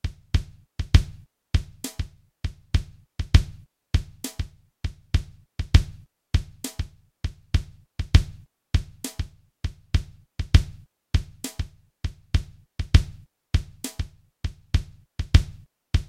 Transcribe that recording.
(no speech)